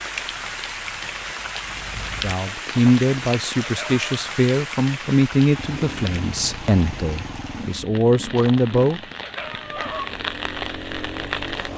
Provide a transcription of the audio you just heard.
Thou, hindered by superstitious fear from committing it to the flames, enter. His oars were in the boat.